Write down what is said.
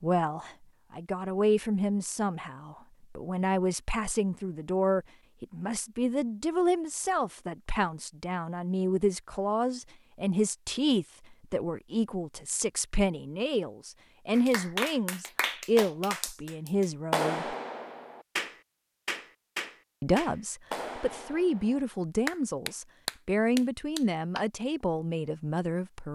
Well, I got away from him somehow, but when I was passing through the door, it must be the devil himself that pounced down on me with his claws, and his teeth that were equal to 6-penny nails, and his wings, ill luck be in his road. Doves, but 3 beautiful damsels, bearing between them a table made of mother of pearl.